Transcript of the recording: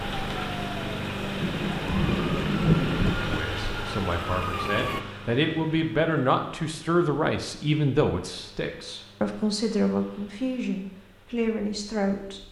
So my farmer said that it will be better not to stir the rice even though it sticks. Of considerable confusion, clearing his throat.